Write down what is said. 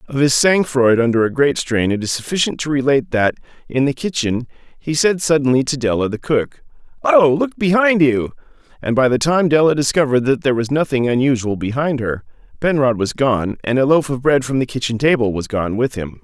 Of his sang-froid under a great strain, it is sufficient to relate that, in the kitchen, he said suddenly to Della the cook, "Oh, look behind you!" And by the time Della discovered that there was nothing unusual behind her, Penrod was gone, and a loaf of bread from the kitchen table was gone with him.